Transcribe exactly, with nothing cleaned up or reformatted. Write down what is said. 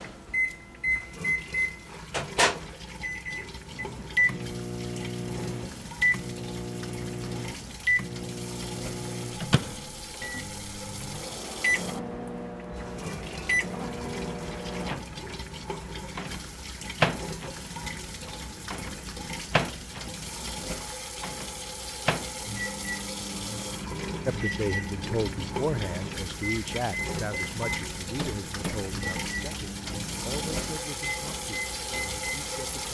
Except that they had been told beforehand as to each act about as much as the reader has been told about the second. All they said was impromptu.